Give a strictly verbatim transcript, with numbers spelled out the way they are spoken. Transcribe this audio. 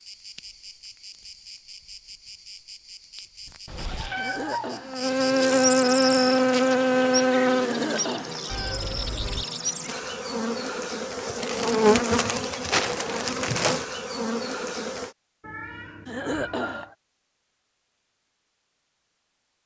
(no speech)